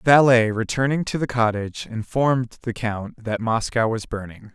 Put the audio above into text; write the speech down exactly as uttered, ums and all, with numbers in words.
Valet, returning to the cottage, informed the Count that Moscow was burning.